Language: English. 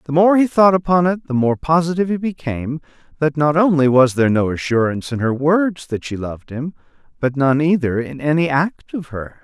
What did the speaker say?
The more he thought upon it, the more positive he became that not only was there no assurance in her words that she loved him, but none either in any act of her.